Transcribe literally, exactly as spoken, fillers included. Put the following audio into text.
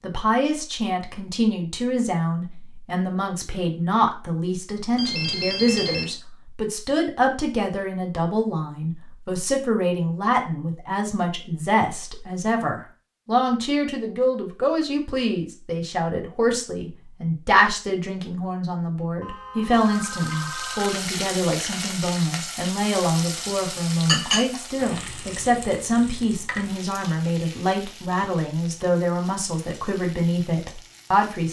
The pious chant continued to resound, and the monks paid not the least attention to their visitors, but stood up together in a double line, vociferating Latin with as much zest as ever. "Long cheer to the guild of Go As You Please," they shouted hoarsely, and dashed their drinking horns on the board. He fell instantly, folding together like something boneless, and lay along the floor for a moment quite still, except that some piece in his armor made a light rattling as though there were muscles that quivered beneath it. Godfrey